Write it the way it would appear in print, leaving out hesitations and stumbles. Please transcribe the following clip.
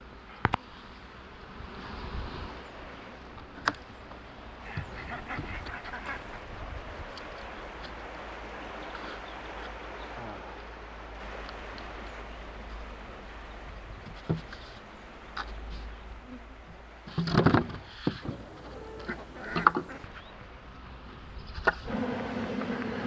(no speech)